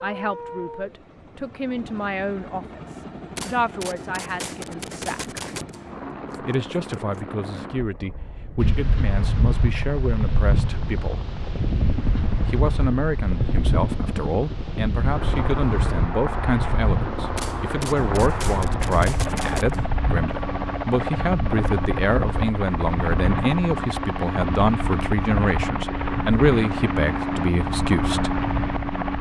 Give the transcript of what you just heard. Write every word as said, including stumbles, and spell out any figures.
I helped Rupert, took him into my own office, but afterwards I had to give him the sack. It is justified because the security which it demands must be shared with oppressed people. He was an American himself, after all, and perhaps he could understand both kinds of eloquence, if it were worthwhile to try, he added grimly. But he had breathed the air of England longer than any of his people had done for three generations, and really he begged to be excused.